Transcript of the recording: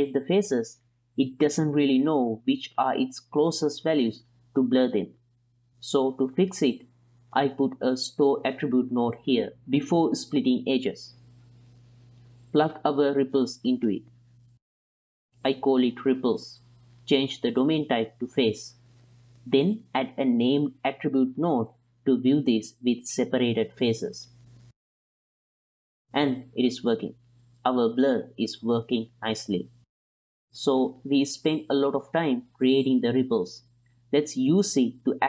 the faces, it doesn't really know which are its closest values to blur them. So to fix it, I put a store attribute node here before splitting edges. Plug our ripples into it. I call it ripples. Change the domain type to face. Then add a named attribute node to view this with separated faces. And it is working. Our blur is working nicely. So we spent a lot of time creating the ripples. Let's use it to